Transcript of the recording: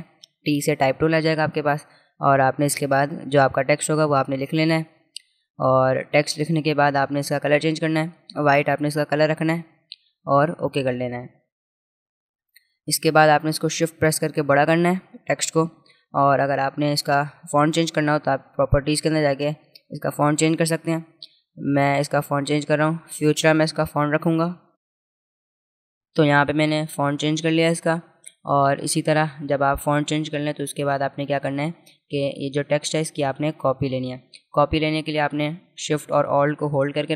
T से type tool आ जाएगा आपके पास, और आपने इसके बाद जो आपका टेक्स्ट होगा वो आपने लिख लेना है। और टेक्स्ट लिखने के बाद आपने इसका कलर चेंज करना है, वाइट आपने इसका कलर रखना है और ओके कर लेना है। इसके बाद आपने इसको शिफ्ट प्रेस करके बड़ा करना है टेक्स्ट को, और अगर आपने इसका फ़ॉन्ट चेंज करना हो तो आप प्रॉपर्टीज़ के अंदर जाके इसका फ़ॉन्ट चेंज कर सकते हैं। मैं इसका फ़ॉन्ट चेंज कर रहा हूँ, फ्यूचर में इसका फ़ॉन्ट रखूँगा। तो यहाँ पे मैंने फ़ॉन्ट चेंज कर लिया इसका। और इसी तरह जब आप फ़ॉन्ट चेंज कर लें तो उसके बाद आपने क्या करना है कि ये जो टेक्स्ट है इसकी आपने कॉपी लेनी है। कॉपी लेने के लिए आपने शिफ्ट और ऑल्ट को होल्ड करके